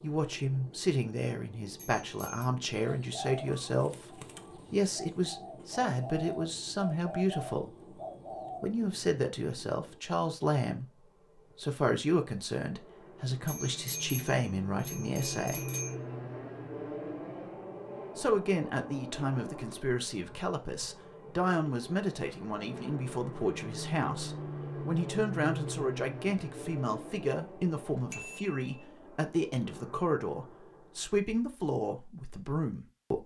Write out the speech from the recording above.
You watch him sitting there in his bachelor armchair and you say to yourself, yes, it was sad, but it was somehow beautiful. When you have said that to yourself, Charles Lamb, so far as you are concerned, has accomplished his chief aim in writing the essay. So again, at the time of the conspiracy of Calipus, Dion was meditating one evening before the porch of his house, when he turned round and saw a gigantic female figure, in the form of a fury, at the end of the corridor, sweeping the floor with the broom.